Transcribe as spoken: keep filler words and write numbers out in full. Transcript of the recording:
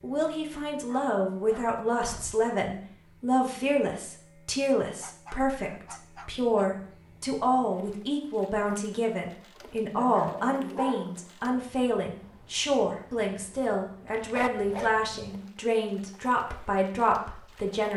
Will he find love without lust's leaven, love fearless, tearless, perfect, pure, to all with equal bounty given, in all unfeigned, unfailing, sure, bling still and redly flashing, drained drop by drop, the generous